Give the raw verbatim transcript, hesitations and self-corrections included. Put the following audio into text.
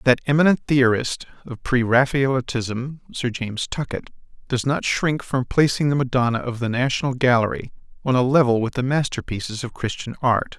That eminent theorist of pre-Raphaelitism, Sir James Tuckett, does not shrink from placing the Madonna of the National Gallery on a level with the masterpieces of Christian art.